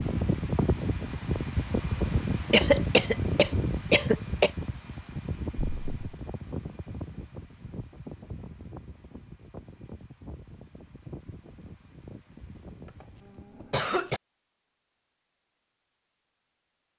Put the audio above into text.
(no speech)